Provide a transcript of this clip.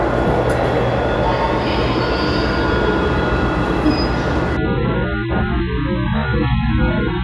(no speech)